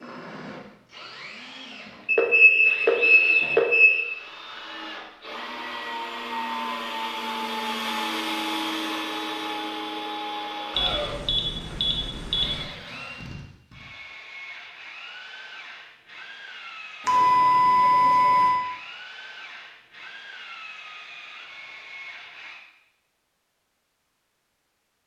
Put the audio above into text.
(no speech)